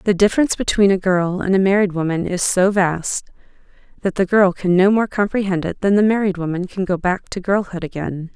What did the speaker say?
The difference between a girl and a married woman is so vast that the girl can no more comprehend it than the married woman can go back to girlhood again.